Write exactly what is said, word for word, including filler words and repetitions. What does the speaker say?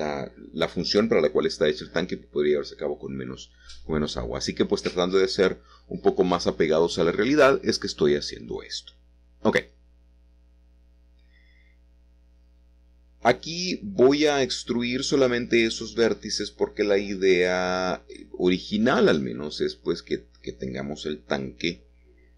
la, la función para la cual está hecho el tanque podría llevarse a cabo con menos, con menos agua. Así que pues tratando de ser un poco más apegados a la realidad es que estoy haciendo esto. Ok. Aquí voy a extruir solamente esos vértices porque la idea original al menos es pues que, que tengamos el tanque